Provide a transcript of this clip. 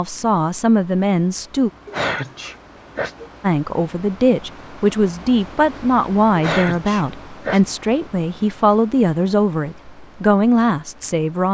saw some of the men stoop over the ditch, which was deep but not wide thereabout, and straightway he followed the others over it, going last save Robin.